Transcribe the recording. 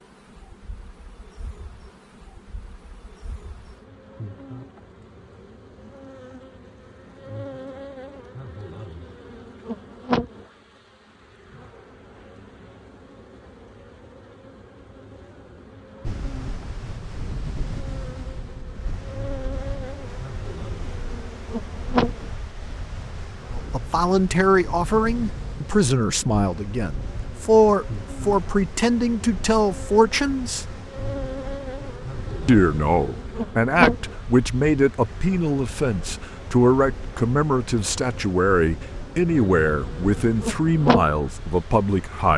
Voluntary offering? The prisoner smiled again. For pretending to tell fortunes? Dear no. An act which made it a penal offense to erect commemorative statuary anywhere within 3 miles of a public highway.